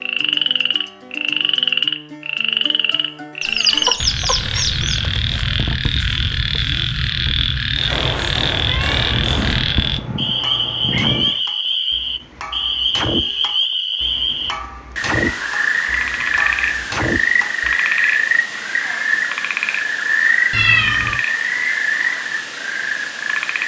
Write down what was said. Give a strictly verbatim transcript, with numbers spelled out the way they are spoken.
(no speech)